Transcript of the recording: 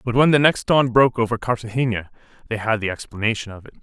But when the next dawn broke over Cartagena, they had the explanation of it.